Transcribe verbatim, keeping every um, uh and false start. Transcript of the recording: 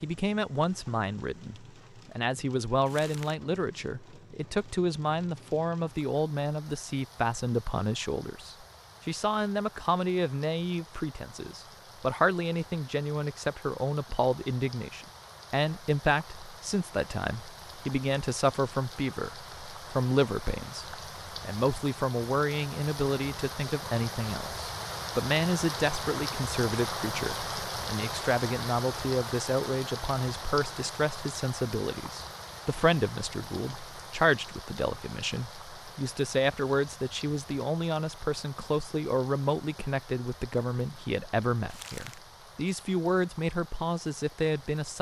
He became at once mind-ridden, and as he was well read in light literature, it took to his mind the form of the old man of the sea fastened upon his shoulders. She saw in them a comedy of naive pretenses, but hardly anything genuine except her own appalled indignation. And, in fact, since that time, he began to suffer from fever, from liver pains, and mostly from a worrying inability to think of anything else. But man is a desperately conservative creature, and the extravagant novelty of this outrage upon his purse distressed his sensibilities. The friend of Mister Gould, charged with the delicate mission, used to say afterwards that she was the only honest person closely or remotely connected with the government he had ever met here. These few words made her pause as if they had been a